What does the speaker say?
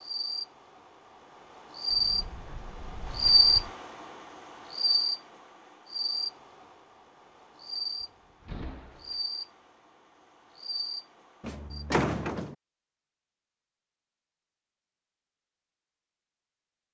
(no speech)